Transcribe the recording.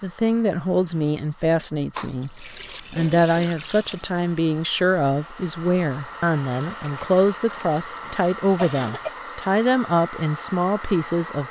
The thing that holds me and fascinates me, and that I have such a time being sure of, is where. On them, and close the crust tight over them. Tie them up in small pieces of